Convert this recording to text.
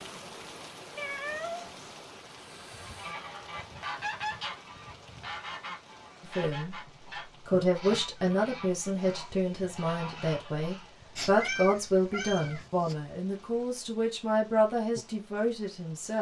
Film could have wished another person had turned his mind that way, but God's will be done. Honor in the cause to which my brother has devoted himself.